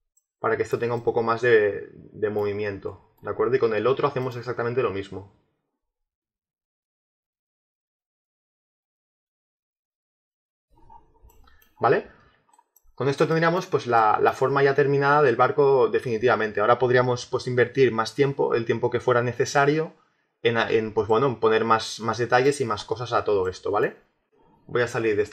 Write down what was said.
para que esto tenga un poco más de movimiento, ¿de acuerdo? Y con el otro hacemos exactamente lo mismo. ¿Vale? Con esto tendríamos pues la forma ya terminada del barco definitivamente. Ahora podríamos pues invertir más tiempo, el tiempo que fuera necesario, en pues bueno, poner más detalles y más cosas a todo esto, ¿vale? Voy a salir de esta